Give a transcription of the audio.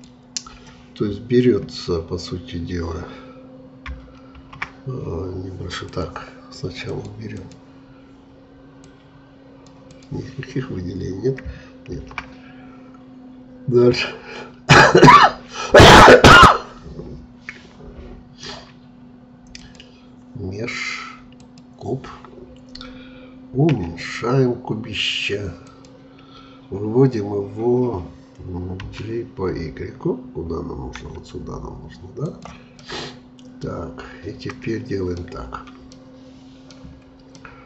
То есть берется, по сути дела, небольшой. Так, сначала берем. Никаких выделений нет. Нет. Дальше. Меж куб. Уменьшаем кубища. Выводим его J по Y. Куда нам нужно? Вот сюда нам нужно, да? Так, и теперь делаем так.